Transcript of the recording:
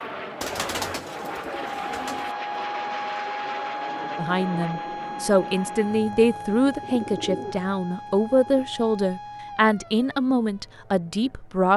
behind them. So instantly they threw the handkerchief down over their shoulder, and in a moment a deep, broad